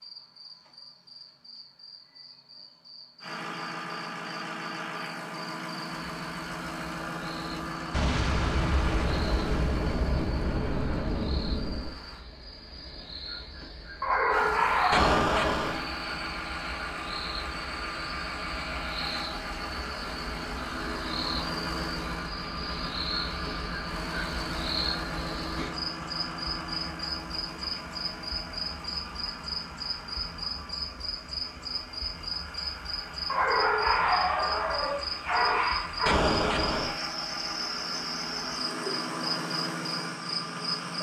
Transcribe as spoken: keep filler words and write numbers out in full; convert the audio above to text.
(no speech)